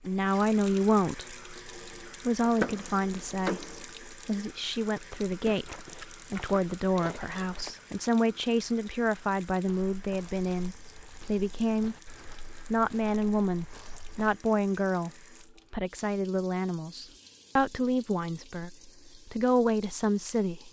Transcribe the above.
"Now I know you won't," was all he could find to say, as she went through the gate and toward the door of her house. In some way chastened and purified by the mood they had been in, they became, not man and woman, not boy and girl, but excited little animals, about to leave Winesburg, to go away to some city.